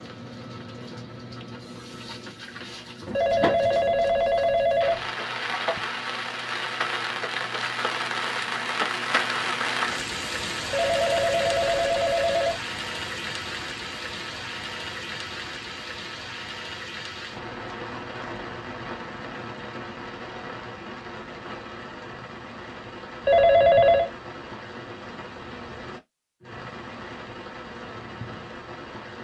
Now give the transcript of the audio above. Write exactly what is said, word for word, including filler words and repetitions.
(no speech)